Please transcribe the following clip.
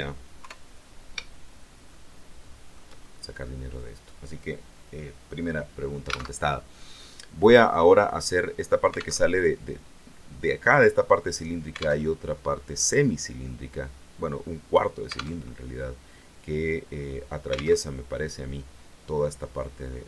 sacar dinero de esto. Así que primera pregunta contestada. Voy a ahora hacer esta parte que sale de acá, de esta parte cilíndrica. Hay otra parte semicilíndrica, bueno, un cuarto de cilindro en realidad, que atraviesa, me parece a mí, toda esta parte